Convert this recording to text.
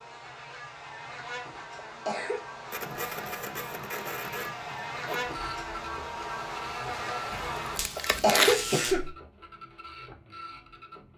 (no speech)